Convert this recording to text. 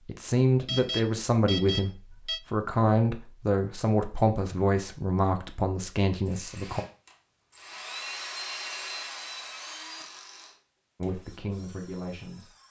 It seemed that there was somebody with him, for a kind, though somewhat pompous voice remarked upon the scantiness of a with the king's regulations.